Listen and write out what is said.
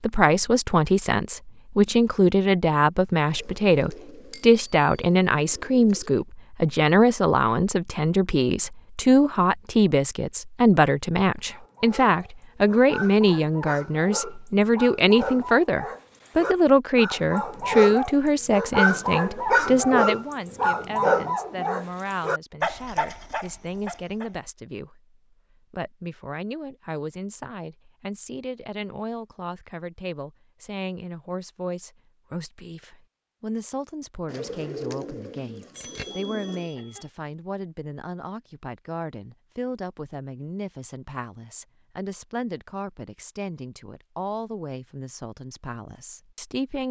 The price was 20 cents, which included a dab of mashed potato dished out in an ice cream scoop, a generous allowance of tender peas, 2 hot tea biscuits, and butter to match. In fact, a great many young gardeners never do anything further. But the little creature, true to her sex instinct, does not at once give evidence that her morale has been shattered. This thing is getting the best of you. But before I knew it, I was inside and seated at an oilcloth-covered table, saying in a hoarse voice, "Roast beef." When the Sultan's porters came to open the gates, they were amazed to find what had been an unoccupied garden filled up with a magnificent palace, and a splendid carpet extending to it all the way from the Sultan's palace. Steeping